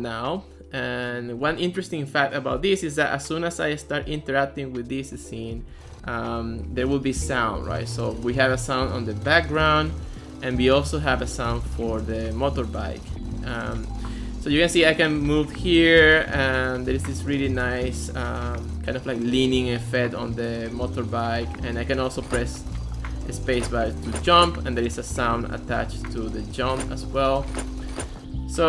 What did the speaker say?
now. And one interesting fact about this is that as soon as I start interacting with this scene, there will be sound, right? So we have a sound on the background, and we also have a sound for the motorbike. So you can see I can move here, and there is this really nice kind of like leaning effect on the motorbike, and I can also press spacebar to jump, and there is a sound attached to the jump as well. So